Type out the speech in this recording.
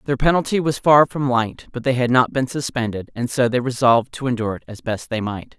Their penalty was far from light, but they had not been suspended, and so they resolved to endure it as best they might.